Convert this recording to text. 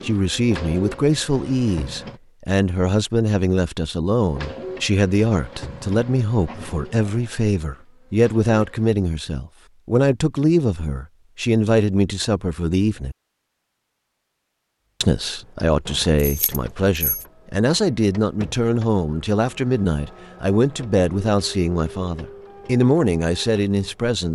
She received me with graceful ease, and her husband having left us alone, she had the art to let me hope for every favor, yet without committing herself. When I took leave of her, she invited me to supper for the evening. I ought to say, to my pleasure, and as I did not return home till after midnight, I went to bed without seeing my father. In the morning I said in his presence